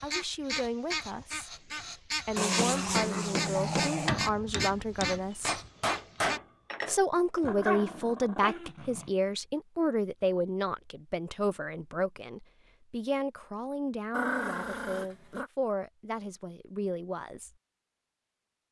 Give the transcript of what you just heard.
I wish you were going with us. And the warm-hearted little girl threw her arms around her governess. So Uncle Wiggily folded back his ears in order that they would not get bent over and broken, began crawling down the rabbit hole, for that is what it really was.